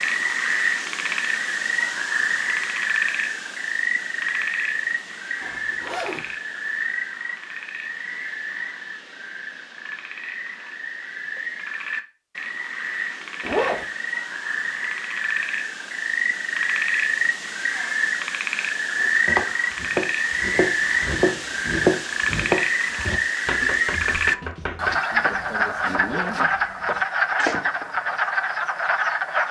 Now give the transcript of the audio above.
(no speech)